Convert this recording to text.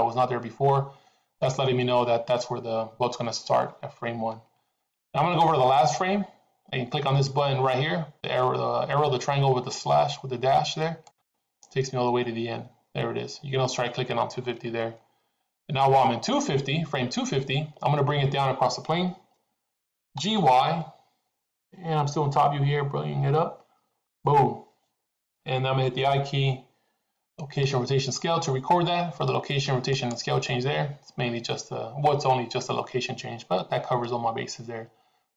was not there before. That's letting me know that that's where the boat's going to start at frame 1. Now I'm going to go over to the last frame. I can click on this button right here, the arrow, the triangle with the slash, with the dash there. It takes me all the way to the end. There it is. You can also try clicking on 250 there. And now while I'm in 250, frame 250, I'm going to bring it down across the plane. GY, and I'm still in top view here, bringing it up. Boom. And I'm going to hit the I key, location, rotation, scale to record that. For the location, rotation, and scale change there, it's mainly just it's only just a location change, but that covers all my bases there.